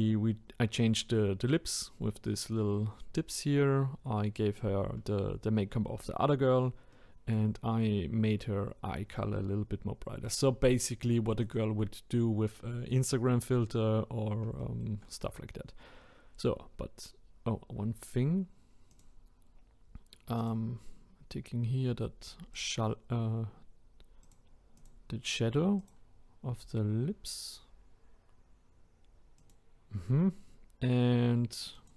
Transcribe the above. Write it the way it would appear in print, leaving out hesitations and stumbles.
I changed the lips with this little tips here. I gave her the makeup of the other girl, and I made her eye color a little bit more brighter. So basically what a girl would do with an Instagram filter or stuff like that. So, but one thing, taking here that the shadow of the lips, and